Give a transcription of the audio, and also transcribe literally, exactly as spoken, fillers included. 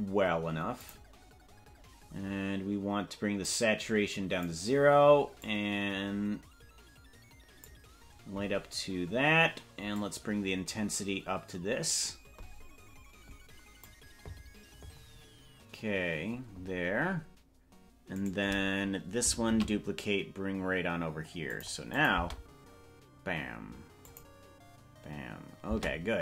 well enough. And we want to bring the saturation down to zero, and light up to that, and let's bring the intensity up to this. Okay, there. And then this one, duplicate, bring right on over here. So now, bam. Bam. Okay, good.